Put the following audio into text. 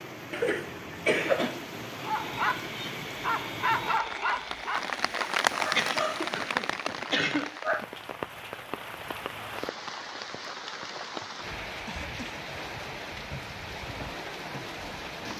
(no speech)